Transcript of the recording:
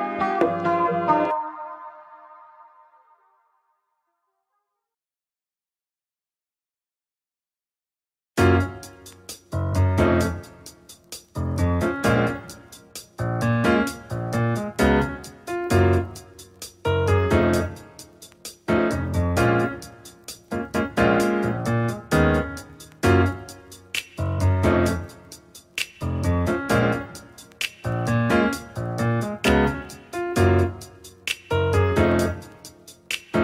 (no speech)